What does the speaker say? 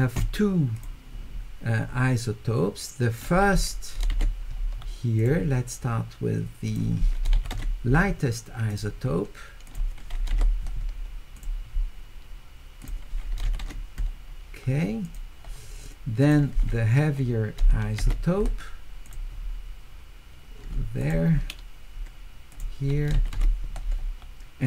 have two isotopes. The first here, let's start with the lightest isotope. Okay, then the heavier isotope there, here,